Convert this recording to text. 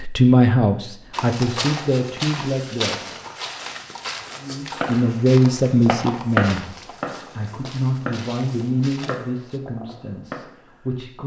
to my house, I perceived the two black dots in a very submissive manner. I could not divine the meaning of this circumstance, which